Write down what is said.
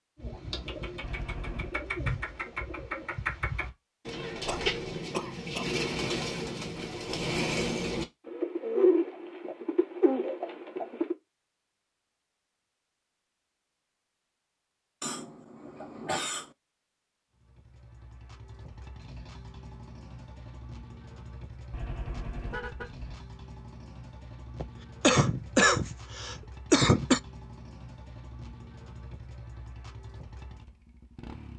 (no speech)